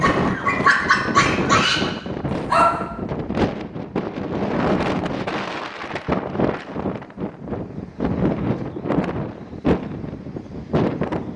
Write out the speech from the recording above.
(no speech)